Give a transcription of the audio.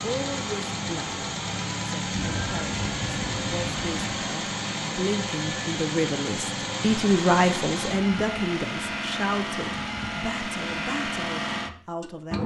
always black, sectional characters, was this blinking in the river mist. Beating rifles and ducking guns shouted, "Battle, battle!" out of their